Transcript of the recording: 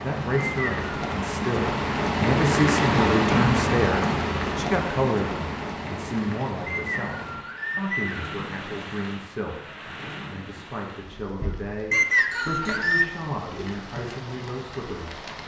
That braced her up and still, never ceasing her return stare, she got colored and seemed more like herself. Stockings were apple green silk, and despite the chill of the day, her feet were shod in enticingly low slippers.